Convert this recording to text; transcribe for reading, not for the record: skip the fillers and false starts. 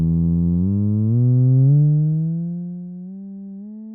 (no speech)